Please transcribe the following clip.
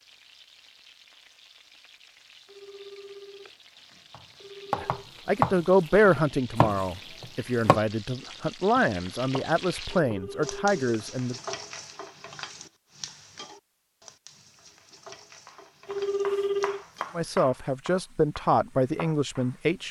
I get to go bear hunting tomorrow. If you're invited to hunt lions on the Atlas Plains or tigers in the... myself have just been taught by the Englishman H.